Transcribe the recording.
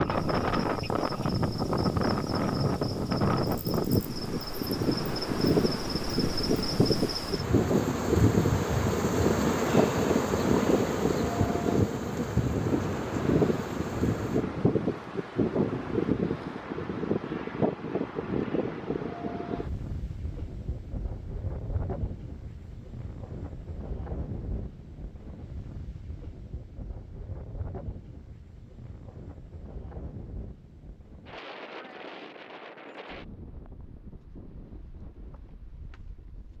(no speech)